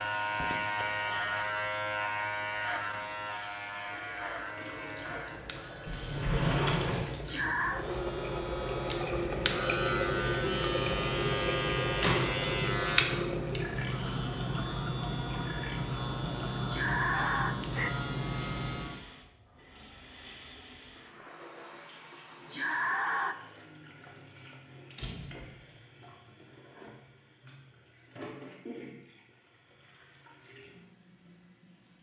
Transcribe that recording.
(no speech)